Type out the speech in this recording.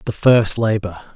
The First Labour.